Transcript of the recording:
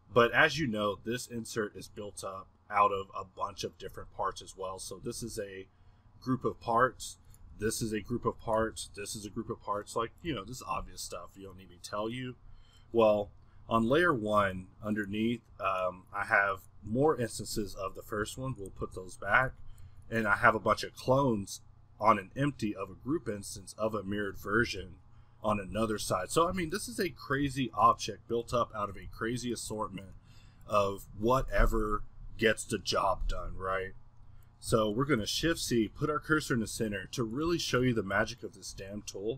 But as you know, this insert is built up out of a bunch of different parts as well. So this is a group of parts. This is a group of parts. This is a group of parts. Like, you know, this is obvious stuff. You don't need me to tell you. Well, on layer 1 underneath, I have more instances of the first one. We'll put those back. And I have a bunch of clones on an empty of a group instance of a mirrored version on another side. So, I mean, this is a crazy object built up out of a crazy assortment of whatever gets the job done, right? So we're going to Shift-C, put our cursor in the center to really show you the magic of this damn tool.